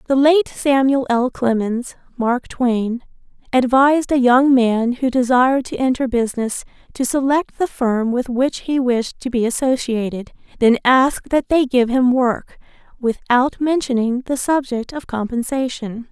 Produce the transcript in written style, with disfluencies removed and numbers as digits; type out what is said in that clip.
The late Samuel L. Clemens, Mark Twain, advised a young man who desired to enter business to select the firm with which he wished to be associated, then ask that they give him work, without mentioning the subject of compensation.